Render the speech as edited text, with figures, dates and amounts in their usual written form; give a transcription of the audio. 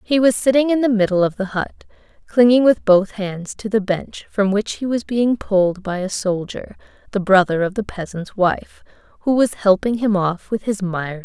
He was sitting in the middle of the hut, clinging with both hands to the bench from which he was being pulled by a soldier, the brother of the peasant's wife, who was helping him off with his mired